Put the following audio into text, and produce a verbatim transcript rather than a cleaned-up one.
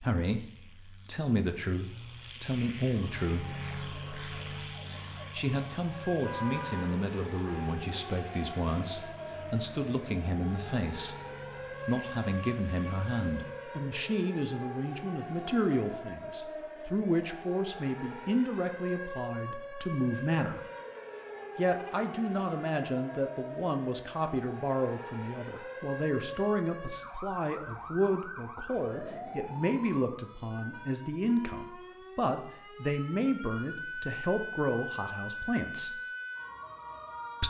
Harry, tell me the truth. Tell me all the truth." She had come forward to meet him in the middle of the room when she spoke these words, and stood looking him in the face, not having given him her hand. "A machine is an arrangement of material things through which force may be indirectly applied to move matter. Yet I do not imagine that the one was copied or borrowed from the other. While they are storing up a supply of wood or coal, it may be looked upon as the income, but they may burn it to help grow hothouse plants."